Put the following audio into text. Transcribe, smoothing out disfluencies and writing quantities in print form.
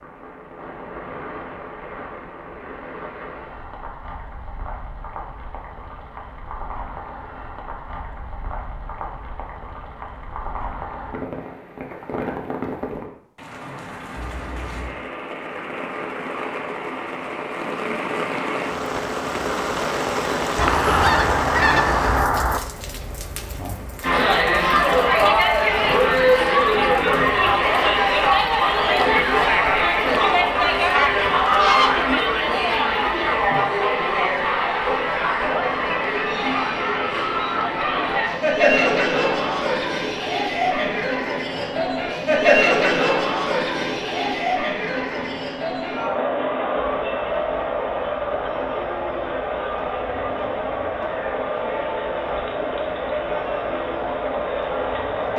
(no speech)